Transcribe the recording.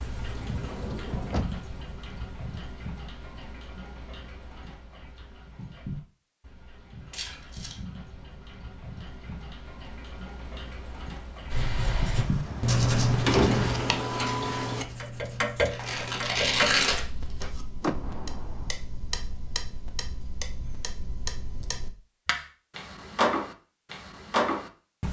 (no speech)